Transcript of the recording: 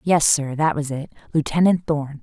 Yes, sir, that was it. Lieutenant Thorne.